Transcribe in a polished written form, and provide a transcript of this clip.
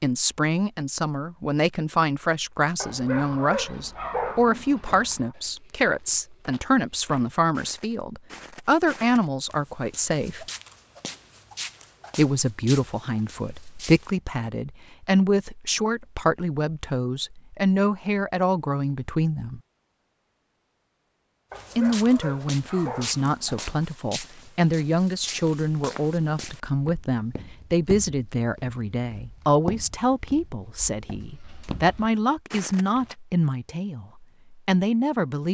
In spring and summer, when they can find fresh grasses and young rushes, or a few parsnips, carrots, and turnips from the farmer's field, other animals are quite safe. It was a beautiful hindfoot, thickly padded, and with short, partly webbed toes, and no hair at all growing between them. In the winter, when food was not so plentiful, and their youngest children were old enough to come with them, they visited there every day. "Always tell people," said he, "that my luck is not in my tail, and they never believe